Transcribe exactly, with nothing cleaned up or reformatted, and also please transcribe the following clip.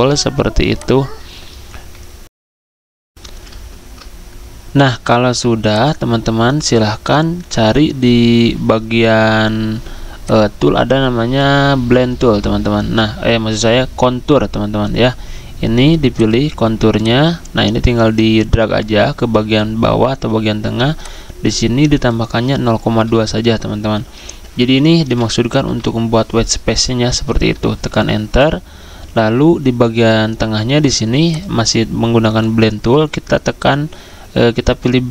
seperti itu. Nah, kalau sudah, teman-teman silahkan cari di bagian uh, tool, ada namanya blend tool, teman-teman. Nah, eh maksud saya kontur, teman-teman ya. Ini dipilih konturnya. Nah, ini tinggal di drag aja ke bagian bawah atau bagian tengah. Di sini ditambahkannya nol koma dua saja, teman-teman. Jadi ini dimaksudkan untuk membuat white space-nya seperti itu. Tekan enter. Lalu di bagian tengahnya di sini masih menggunakan blend tool, kita tekan kita pilih